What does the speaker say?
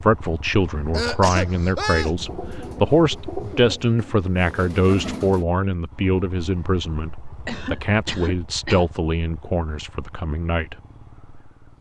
Fretful children were crying in their cradles. The horse destined for the knacker dozed forlorn in the field of his imprisonment. The cats waited stealthily in corners for the coming night.